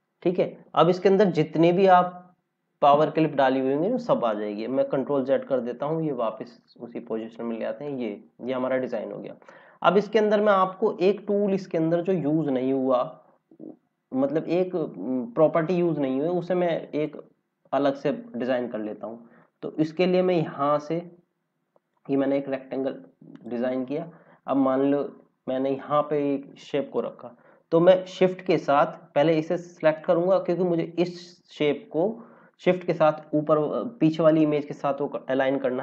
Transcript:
ठीक है। अब इसके अंदर जितने भी आप पावर क्लिप डाली हुई होंगी सब आ जाएगी। मैं कंट्रोल Z कर देता हूँ, ये वापस उसी पोजीशन में ले आते हैं। ये हमारा डिजाइन हो गया। अब इसके अंदर मैं आपको एक टूल इसके अंदर जो यूज नहीं हुआ, मतलब एक प्रॉपर्टी यूज नहीं हुई, उसे मैं एक अलग से डिजाइन कर लेता हूँ। तो इसके लिए मैं यहाँ से ये मैंने एक रेक्टेंगल डिजाइन किया। अब मान लो मैंने यहाँ पे एक शेप को रखा, तो मैं शिफ्ट के साथ पहले इसे सिलेक्ट करूंगा, क्योंकि मुझे इस शेप को शिफ्ट के साथ ऊपर पीछे वाली इमेज के साथ वो अलाइन करना